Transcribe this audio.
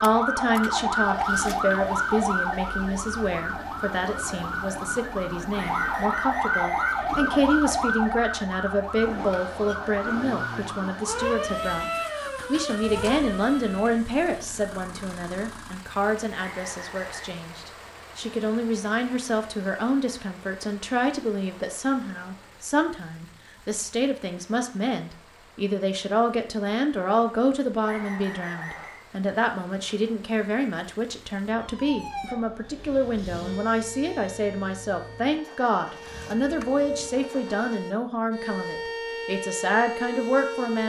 All the time that she talked, Mrs. Barrett was busy in making Mrs. Ware, for that it seemed was the sick lady's name, more comfortable, and Katy was feeding Gretchen out of a big bowl full of bread and milk which one of the stewards had brought. "We shall meet again in London or in Paris," said one to another, and cards and addresses were exchanged. She could only resign herself to her own discomforts and try to believe that somehow, sometime, this state of things must mend. Either they should all get to land or all go to the bottom and be drowned. And at that moment she didn't care very much which it turned out to be. From a particular window, and when I see it, I say to myself, "Thank God! Another voyage safely done and no harm come of it." It's a sad kind of work for a man